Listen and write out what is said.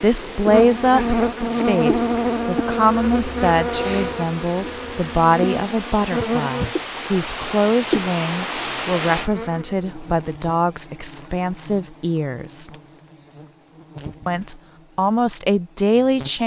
This blaze-up face was commonly said to resemble the body of a butterfly, whose closed wings were represented by the dog's expansive ears. Almost a daily